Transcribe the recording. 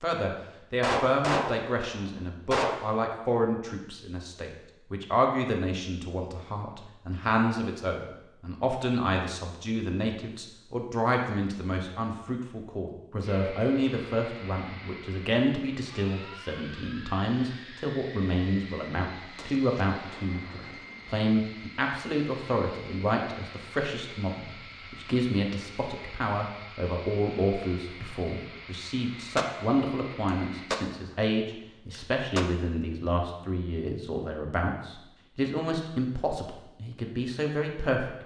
Further, they affirm digressions in a book are like foreign troops in a state, which argue the nation to want a heart and hands of its own, and often either subdue the natives or drive them into the most unfruitful corn. Preserve only the first rum, which is again to be distilled 17 times, till what remains will amount to about 2 gallons. Claim an absolute authority and right as the freshest modern, which gives me a despotic power over all authors before, received such wonderful acquirements since his age, especially within these last 3 years or thereabouts. It is almost impossible he could be so very perfect